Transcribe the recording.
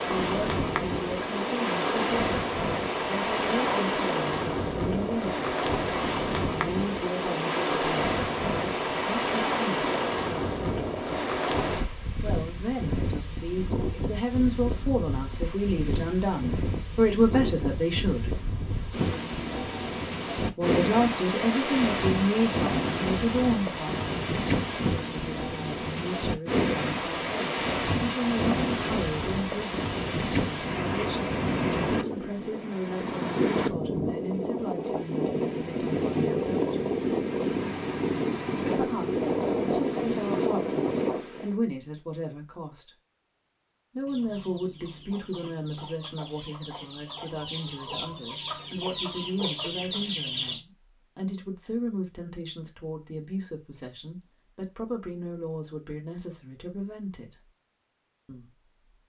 So what is your thinking? Is it important? And what is your opinion on this? My name is Leila, and this is Agenda. Let's start. Let's continue. Well, then let us see if the heavens will fall on us if we leave it undone, for it were better that they should. While it lasted, everything that we need, however, was adorned by it. Just as everything that nature is adorned by God, we shall no longer be hurried and driven by civilization, which has and presses no less than the great part of men in civilized communities than it does on the savages. For us, let us set our hearts on it, and win it at whatever cost. No one therefore would dispute with a man the possession of what he had acquired without injury to others, and what he could use without injuring them. And it would so remove temptations toward the abuse of possession that probably no laws would be necessary to prevent it.